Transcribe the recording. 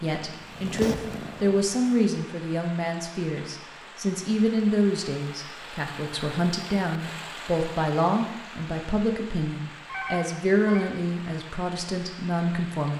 Yet, in truth, there was some reason for the young man's fears, since even in those days, Catholics were hunted down, both by law and by public opinion, as virulently as Protestant nonconformists.